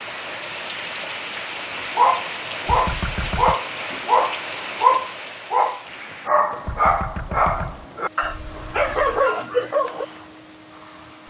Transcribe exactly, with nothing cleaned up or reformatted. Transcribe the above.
(no speech)